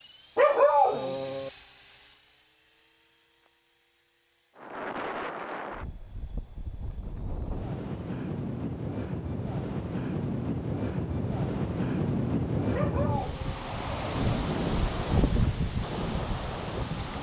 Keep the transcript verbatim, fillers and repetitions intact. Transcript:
(no speech)